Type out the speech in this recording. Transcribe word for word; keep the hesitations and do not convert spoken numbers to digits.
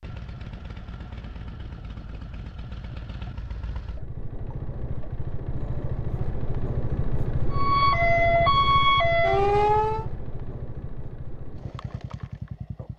(no speech)